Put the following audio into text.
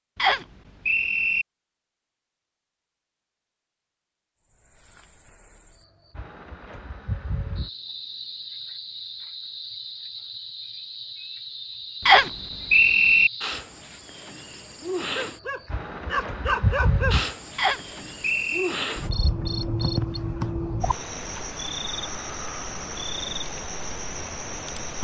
(no speech)